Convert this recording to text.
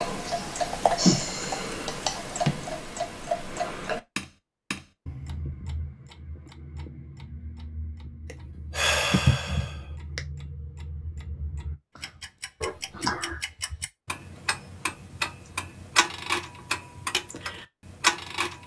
(no speech)